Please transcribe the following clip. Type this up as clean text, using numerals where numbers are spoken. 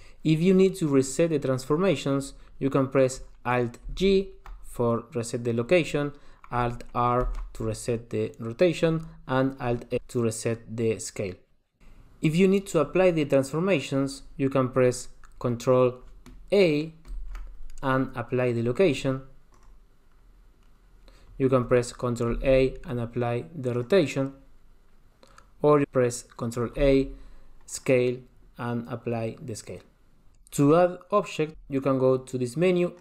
If you need to reset the transformations, you can press Alt-G for reset the location, Alt-R to reset the rotation, and Alt-A to reset the scale. If you need to apply the transformations, you can press Ctrl-A and apply the location. You can press Ctrl-A and apply the rotation, or you press Ctrl-A, scale, and apply the scale. To add object, you can go to this menu